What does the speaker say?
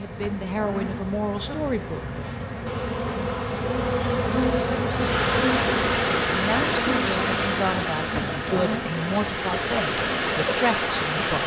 had been the heroine of a moral storybook. Now Snowy had gone about doing a mortified thing, with tracts in the book.